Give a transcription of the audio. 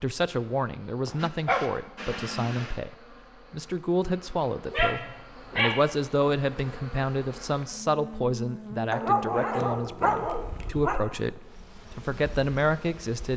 After such a warning there was nothing for it but to sign and pay. Mr. Gould had swallowed the pill, and it was as though it had been compounded of some subtle poison that acted directly on his brain. To approach it, to forget that America existed